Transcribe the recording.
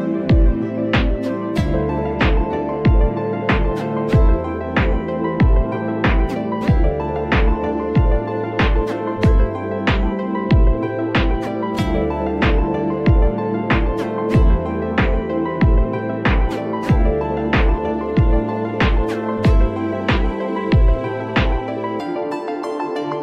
(no speech)